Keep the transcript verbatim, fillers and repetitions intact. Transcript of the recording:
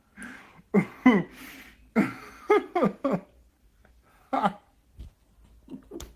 (no speech)